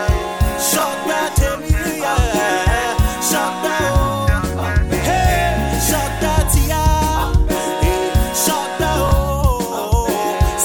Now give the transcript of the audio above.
(no speech)